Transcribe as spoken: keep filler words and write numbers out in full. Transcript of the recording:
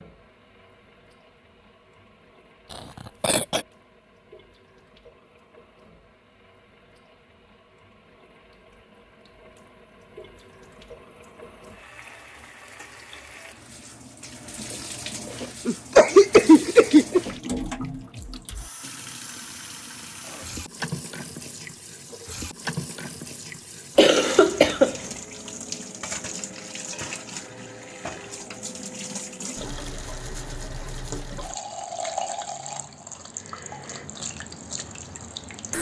(no speech)